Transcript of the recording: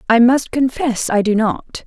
I must confess I do not.